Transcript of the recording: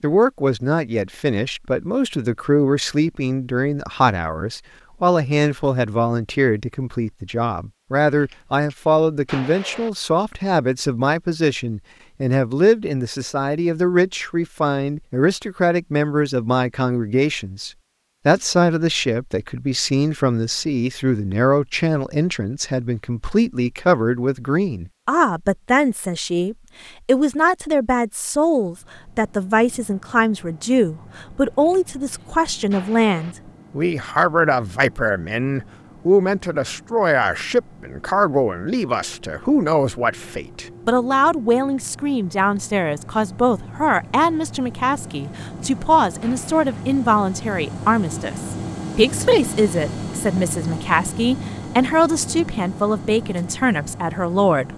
The work was not yet finished, but most of the crew were sleeping during the hot hours, while a handful had volunteered to complete the job. Rather, I have followed the conventional soft habits of my position and have lived in the society of the rich, refined, aristocratic members of my congregations. That side of the ship that could be seen from the sea through the narrow channel entrance had been completely covered with green. Ah, but then, says she, it was not to their bad souls that the vices and crimes were due, but only to this question of land. We harbored a viper, men, who meant to destroy our ship and cargo and leave us to who knows what fate. But a loud wailing scream downstairs caused both her and Mr. McCaskey to pause in a sort of involuntary armistice. Pig's face, is it? Said Mrs. McCaskey, and hurled a stewpan full of bacon and turnips at her lord.